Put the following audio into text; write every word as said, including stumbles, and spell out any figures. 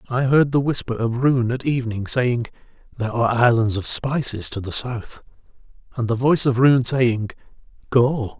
I heard the whisper of Rune at evening saying, "There are islands of spices to the south," and the voice of Rune saying, "Go."